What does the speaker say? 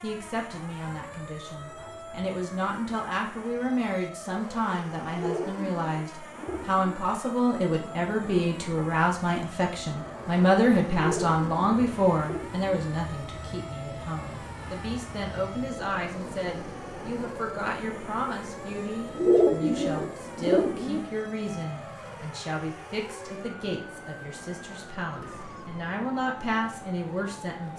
He accepted me on that condition, and it was not until after we were married some time that my husband realized how impossible it would ever be to arouse my affection. My mother had passed on long before, and there was nothing to keep me at home. The beast then opened his eyes and said, "You have forgot your promise, Beauty. You shall still keep your reason, and shall be fixed at the gates of your sister's palace, and I will not pass any worse sentence